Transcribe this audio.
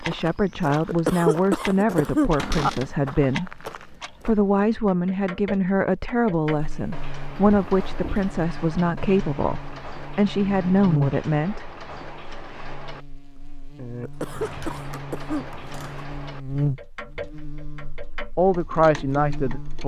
The shepherd child was now worse than ever the poor princess had been, for the wise woman had given her a terrible lesson, one of which the princess was not capable, and she had known what it meant. All the cries united